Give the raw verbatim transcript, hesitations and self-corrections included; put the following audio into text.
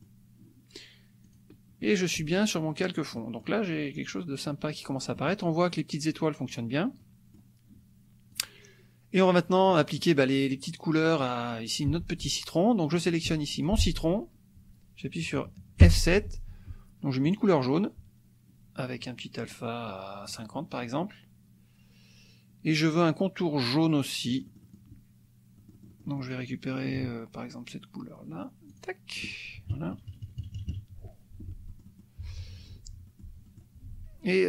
Et je suis bien sur mon calque fond. Donc là, j'ai quelque chose de sympa qui commence à apparaître. On voit que les petites étoiles fonctionnent bien. Et on va maintenant appliquer bah, les, les petites couleurs à ici notre petit citron. Donc je sélectionne ici mon citron. J'appuie sur F sept. Donc je mets une couleur jaune. Avec un petit alpha à cinquante par exemple. Et je veux un contour jaune aussi. Donc je vais récupérer euh, par exemple cette couleur là. Tac. Voilà. Et